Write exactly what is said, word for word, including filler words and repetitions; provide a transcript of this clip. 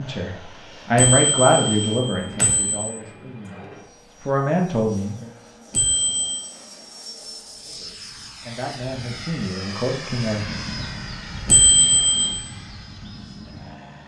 I am right glad of your deliverance and of your dollars. For a man told me, and that man had seen you, and quote King Arthur.